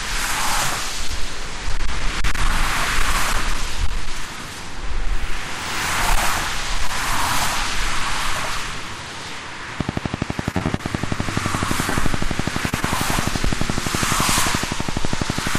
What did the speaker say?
(no speech)